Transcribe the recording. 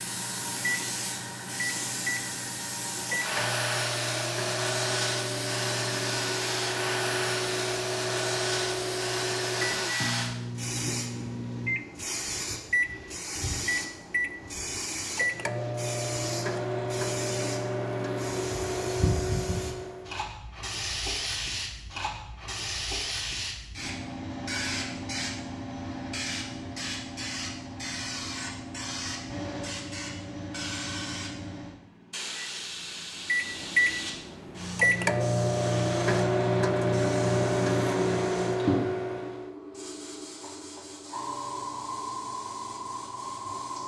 (no speech)